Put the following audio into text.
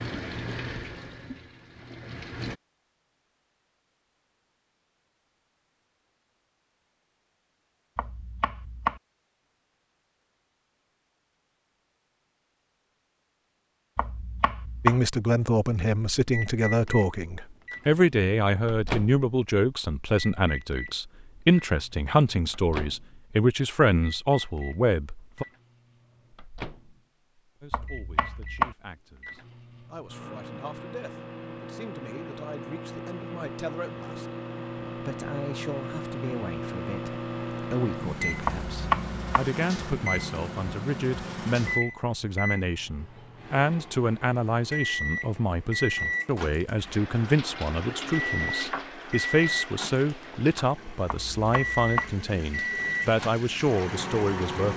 Mr. Glenthorpe and him sitting together talking. Every day I heard innumerable jokes and pleasant anecdotes, interesting hunting stories, in which his friends Oswald, Webb, almost always the chief actors. I was frightened half to death. It seemed to me that I'd reached the end of my tether at last. But I shall have to be away for a bit. A week or two, perhaps. I began to put myself under rigid mental cross-examination and to an analysation of my position, in a way as to convince one of its truthfulness. His face was so lit up by the sly fun it contained that I was sure the story was worth